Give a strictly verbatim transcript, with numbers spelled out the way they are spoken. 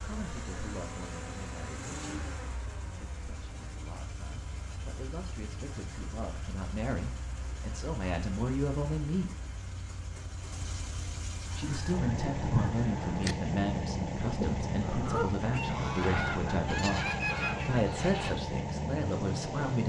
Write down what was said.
Currently development in the United States is a lot, but they must be restricted to love, cannot marry. And so, my Atamor, you have only me. She was still intent upon learning from me the manners, customs, and principles of action of the race to which I belonged. If I had said such things, Layla would have smiled me